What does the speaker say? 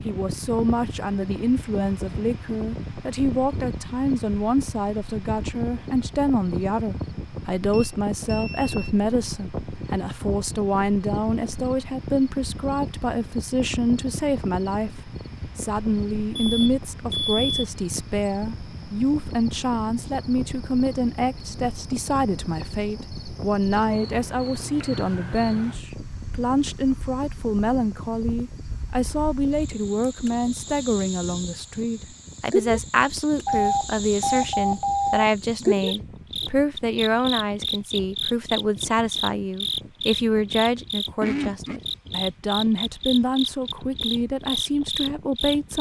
He was so much under the influence of liquor that he walked at times on one side of the gutter and then on the other. I dosed myself as with medicine, and I forced the wine down as though it had been prescribed by a physician to save my life. Suddenly, in the midst of greatest despair, youth and chance led me to commit an act that decided my fate. One night, as I was seated on the bench, plunged in frightful melancholy, I saw a belated workman staggering along the street. I possess absolute proof of the assertion that I have just made, proof that your own eyes can see, proof that would satisfy you, if you were judged in a court of justice. What I had done had been done so quickly that I seemed to have obeyed